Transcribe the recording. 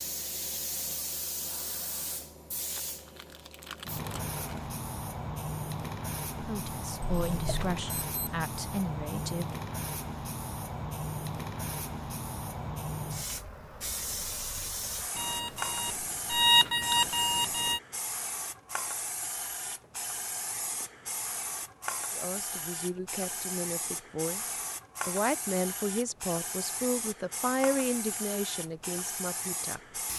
Protest or indiscretion, at any rate, if... asked of the Zulu captain in a thick voice. The white man, for his part, was filled with a fiery indignation against Maputa.